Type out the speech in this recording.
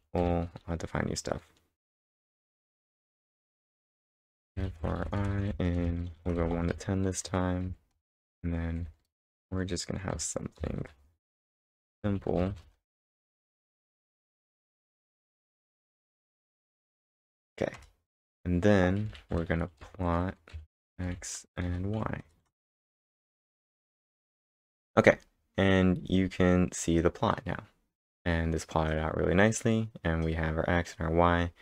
I'll have to find new stuff. For I, and we'll go 1 to 10 this time, and then we're just gonna have something simple. Okay, and then we're gonna plot X and Y. Okay, and you can see the plot now, and it's plotted out really nicely, and we have our X and our Y.